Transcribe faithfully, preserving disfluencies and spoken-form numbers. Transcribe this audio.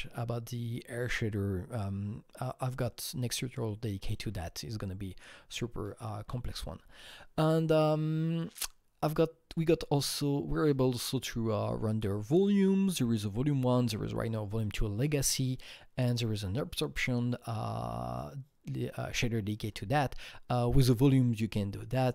about the air shader. Um, I've got next tutorial dedicated to that. It's gonna be super uh, complex one, and um, I've got we got also we're able also to uh, run their volumes. There is a volume one, there is right now volume two legacy, and there is an absorption uh, uh, shader dedicated to that. Uh, with the volumes you can do that.